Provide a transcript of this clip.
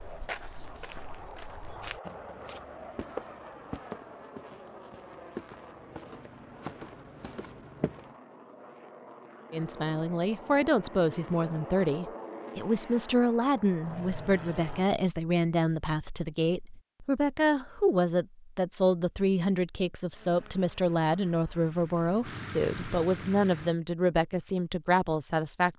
Smilingly, for I don't suppose he's more than 30. "It was Mr. Aladdin," whispered Rebecca as they ran down the path to the gate. "Rebecca, who was it that sold the 300 cakes of soap to Mr. Ladd in North Riverboro?" But with none of them did Rebecca seem to grapple satisfactorily.